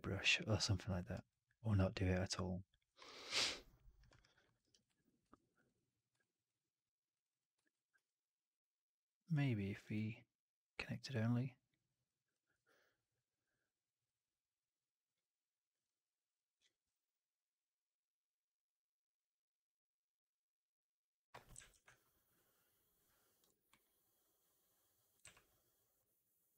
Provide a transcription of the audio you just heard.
brush or something like that, or not do it at all. Maybe if we connected only.